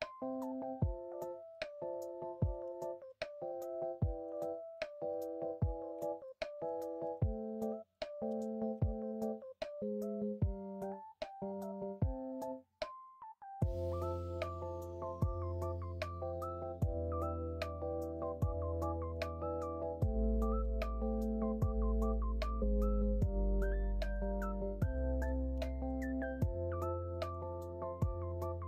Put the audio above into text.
(no speech)